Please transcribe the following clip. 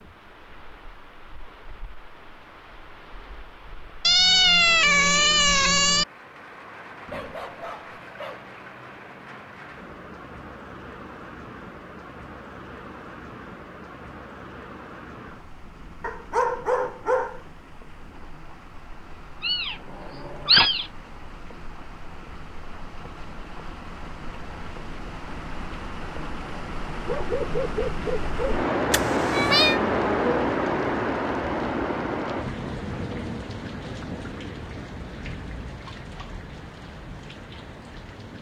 (no speech)